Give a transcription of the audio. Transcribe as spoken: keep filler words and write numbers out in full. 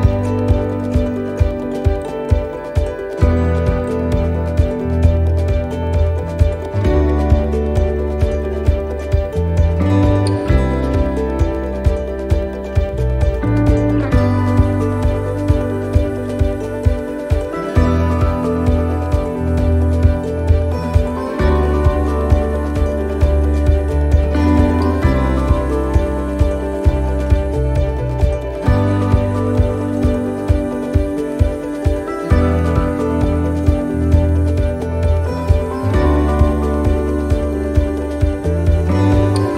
(no speech)